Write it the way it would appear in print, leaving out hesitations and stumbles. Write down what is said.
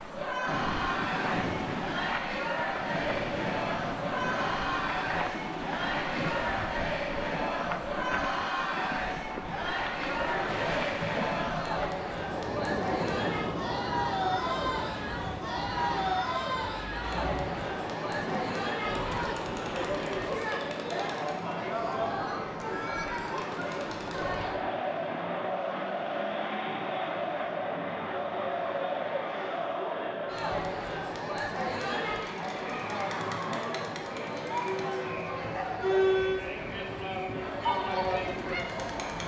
Master, Colonel West.